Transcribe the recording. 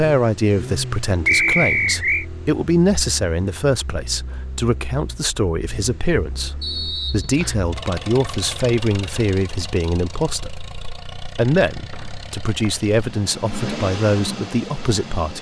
fair idea of this pretender's claims, it will be necessary in the first place to recount the story of his appearance, as detailed by the authors favouring the theory of his being an impostor, and then to produce the evidence offered by those of the opposite party